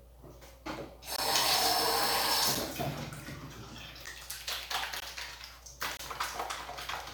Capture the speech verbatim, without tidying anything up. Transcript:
(no speech)